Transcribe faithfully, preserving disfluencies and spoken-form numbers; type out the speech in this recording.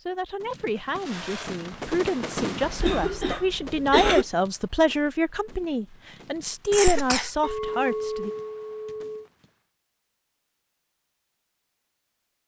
so that on every hand, you see, prudence suggests to us that we should deny ourselves the pleasure of your company, and steel in our soft hearts to the